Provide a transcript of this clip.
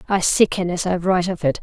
I sicken as I write of it.